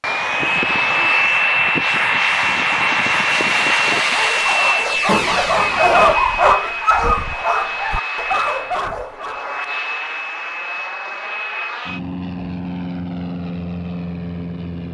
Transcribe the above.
(no speech)